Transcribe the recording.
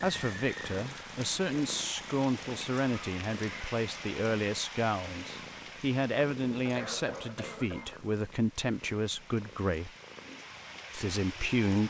As for Victor, a certain scornful serenity had replaced the earlier scowls. He had evidently accepted defeat with a contemptuous good grace. "It is impugned